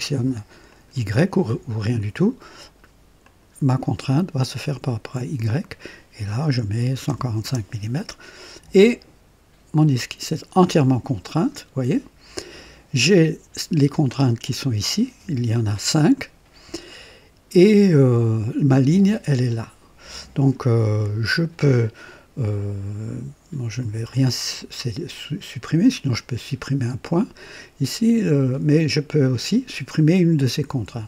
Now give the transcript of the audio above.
sélectionne Y ou rien du tout, ma contrainte va se faire par rapport à Y, et là je mets 145 mm, et mon esquisse est entièrement contrainte, vous voyez. J'ai les contraintes qui sont ici, il y en a 5, et ma ligne, elle est là. Donc je peux, bon, je ne vais rien supprimer, sinon je peux supprimer un point ici, mais je peux aussi supprimer une de ces contraintes.